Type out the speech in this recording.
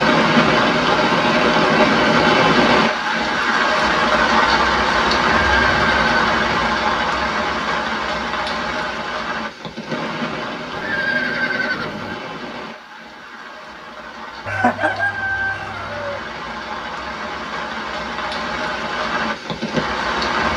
(no speech)